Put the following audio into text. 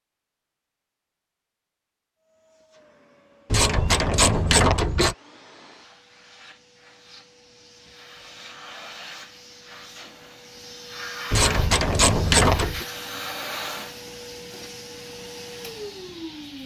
(no speech)